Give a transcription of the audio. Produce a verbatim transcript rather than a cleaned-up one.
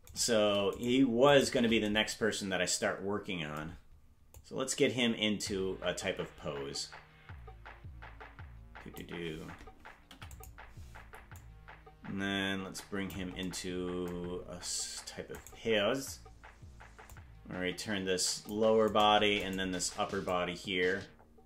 So he was going to be the next person that I start working on. So let's get him into a type of pose. Do-do-do. And then let's bring him into a type of pose. Where we turn this lower body and then this upper body here.